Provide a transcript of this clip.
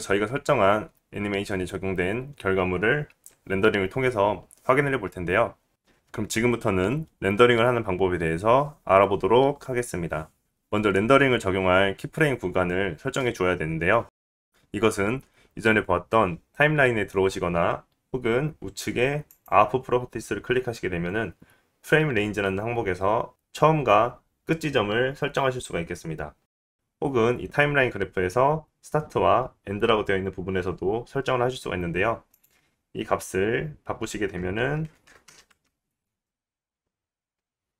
저희가 설정한 애니메이션이 적용된 결과물을 렌더링을 통해서 확인을 해볼 텐데요. 그럼 지금부터는 렌더링을 하는 방법에 대해서 알아보도록 하겠습니다. 먼저 렌더링을 적용할 키프레임 구간을 설정해 주어야 되는데요. 이것은 이전에 보았던 타임라인에 들어오시거나 혹은 우측에 아웃풋 프로퍼티스를 클릭하시게 되면은 프레임 레인지라는 항목에서 처음과 끝 지점을 설정하실 수가 있겠습니다. 혹은 이 타임라인 그래프에서 스타트와 엔드라고 되어 있는 부분에서도 설정을 하실 수가 있는데요. 이 값을 바꾸시게 되면은